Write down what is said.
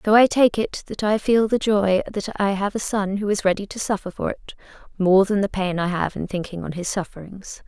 though I take it that I feel the joy that I have a son who is ready to suffer for it, more than the pain I have in thinking on his sufferings.